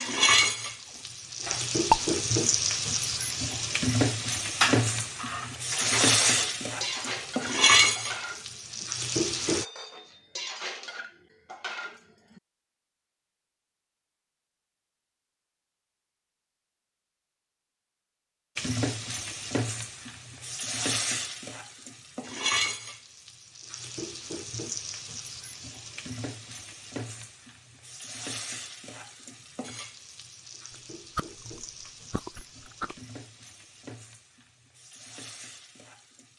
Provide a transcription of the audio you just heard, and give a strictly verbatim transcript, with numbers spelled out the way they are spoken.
(no speech)